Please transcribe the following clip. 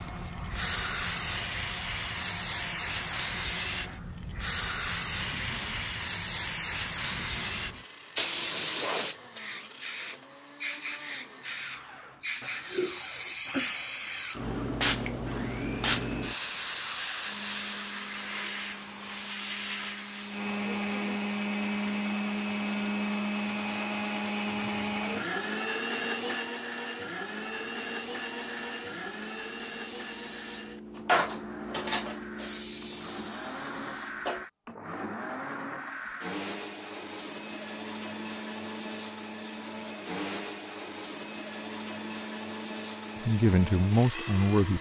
Given to most unworthy